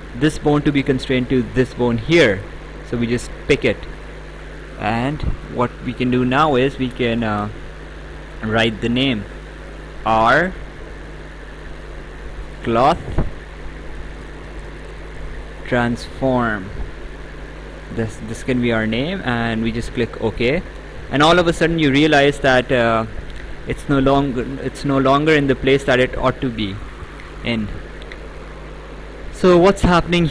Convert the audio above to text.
this bone to be constrained to this bone here, so we just pick it. And what we can do now is we can write the name R cloth transform. This can be our name, and we just click OK, and all of a sudden you realize that it's no longer in the place that it ought to be in. So what's happening